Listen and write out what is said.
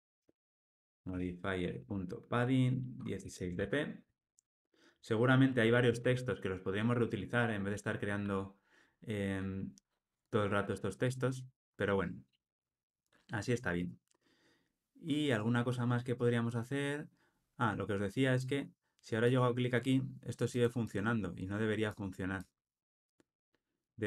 modifier.padding 16dp. Seguramente hay varios textos que los podríamos reutilizar en vez de estar creando todo el rato estos textos, pero bueno, así está bien. Y alguna cosa más que podríamos hacer... lo que os decía es que si ahora yo hago clic aquí, esto sigue funcionando y no debería funcionar.